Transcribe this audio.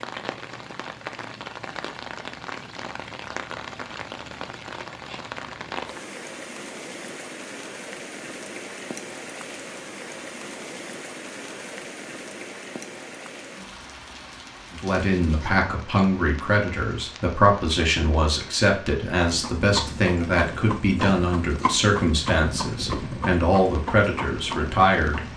Let in the pack of hungry predators, the proposition was accepted as the best thing that could be done under the circumstances, and all the predators retired.